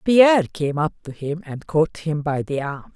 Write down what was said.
Pierre came up to him and caught him by the arm.